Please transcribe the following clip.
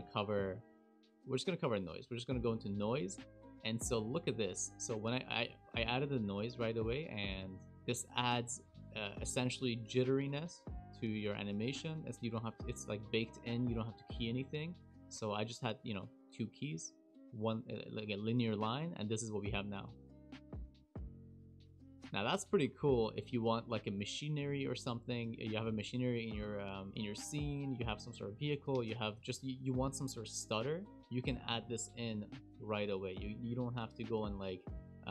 cover noise. We're just gonna go into noise. And so look at this. So when I added the noise right away, and this adds essentially jitteriness to your animation, as you don't have to, it's like baked in, you don't have to key anything. So I just had, you know, 2 keys, one like a linear line, and this is what we have now. Now that's pretty cool. If you want like a machinery or something, you have a machinery in your scene, you have some sort of vehicle, you have just you want some sort of stutter, you can add this in right away. You don't have to go and like